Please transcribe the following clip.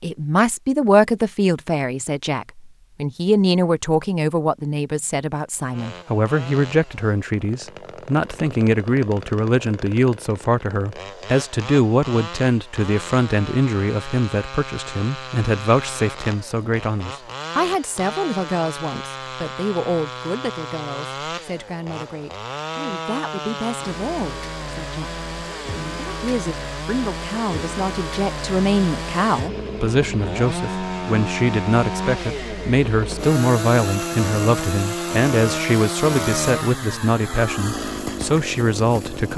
"It must be the work of the field fairy," said Jack, when he and Nina were talking over what the neighbors said about Simon. However, he rejected her entreaties, not thinking it agreeable to religion to yield so far to her, as to do what would tend to the affront and injury of him that purchased him, and had vouchsafed him so great honours. "I had several little girls once, but they were all good little girls," said Grandmother Great. "Oh, that would be best of all," said Jack. "That is, if Brindle Cow does not object to remaining a cow." The position of Joseph, when she did not expect it, made her still more violent in her love to him, and as she was sorely beset with this naughty passion, so she resolved to